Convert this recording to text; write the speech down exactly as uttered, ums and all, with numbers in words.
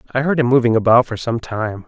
I heard him moving about for some time.